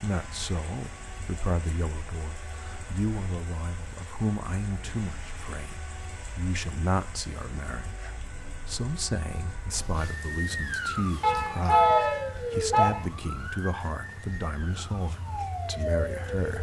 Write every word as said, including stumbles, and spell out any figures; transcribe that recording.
Not so, replied the yellow dwarf. You are a rival of whom I am too much afraid. You shall not see our marriage. So saying, in spite of the Lucian's tears and cries, he stabbed the king to the heart with a diamond sword to marry her.